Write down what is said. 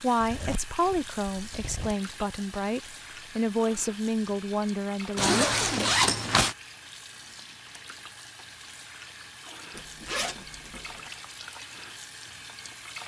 "Why, it's Polychrome!" exclaimed Button-Bright, in a voice of mingled wonder and delight.